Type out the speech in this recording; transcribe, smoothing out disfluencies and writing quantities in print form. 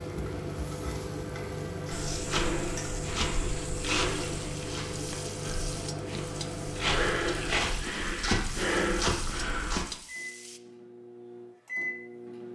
(no speech)